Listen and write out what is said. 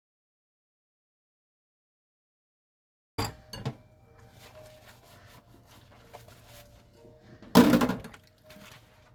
(no speech)